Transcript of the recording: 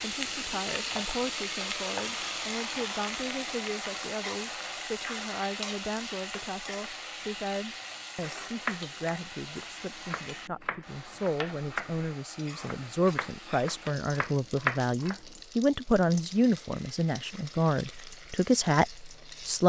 When she retired, and poetry came forward, and when she had gone through her figures like the others, fixing her eyes on the damsel of the castle, she said, "A species of gratitude which slips into the shopkeeping's soul when its owner receives an exorbitant price for an article of little value." He went to put on his uniform as a National Guard, took his hat, slung